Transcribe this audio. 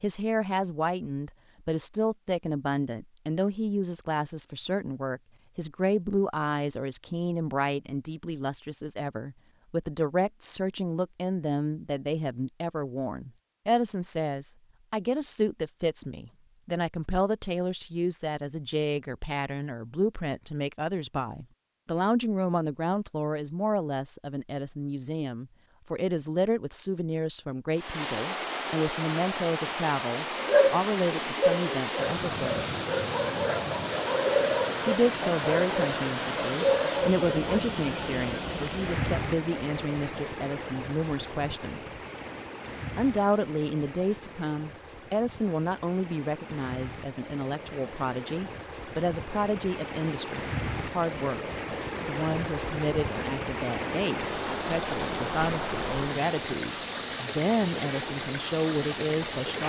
His hair has whitened, but is still thick and abundant, and though he uses glasses for certain work, his gray-blue eyes are as keen and bright and deeply lustrous as ever, with a direct, searching look in them that they have ever worn. Edison says, "I get a suit that fits me. Then I compel the tailors to use that as a jig or pattern or blueprint to make others buy." The lounging room on the ground floor is more or less of an Edison museum, for it is littered with souvenirs from great people and with mementos of travel, all related to some event or episode. He did so very conscientiously, and it was an interesting experience, for he was kept busy answering Mr. Edison's numerous questions. Undoubtedly, in the days to come, Edison will not only be recognized as an intellectual prodigy, but as a prodigy of industry, of hard work, the one who has committed an act of bad faith, treachery, dishonesty, or ingratitude. Then Edison can show what it is for strong